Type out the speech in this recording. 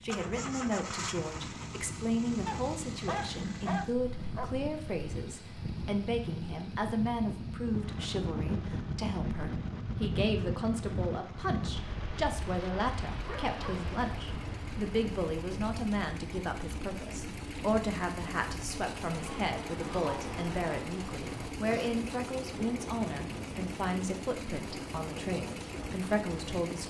She had written a note to George explaining the whole situation in good, clear phrases and begging him, as a man of proved chivalry, to help her. He gave the constable a punch just where the latter kept his lunch. The big bully was not a man to give up his purpose, or to have the hat swept from his head with a bullet and bear it meekly, wherein Freckles wins honor and finds a footprint on the trail. And Freckles told the